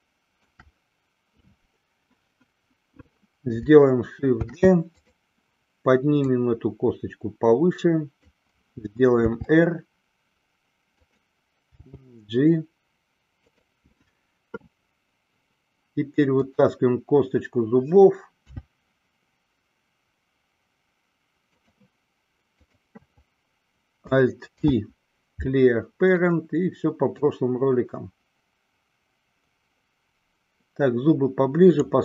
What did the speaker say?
Сделаем Shift-D, поднимем эту косточку повыше, сделаем R, G. Теперь вытаскиваем косточку зубов. Alt-P, Clear Parent, и все по прошлым роликам. Так, зубы поближе.